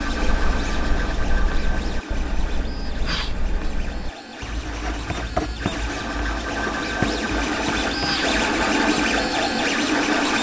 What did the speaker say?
(no speech)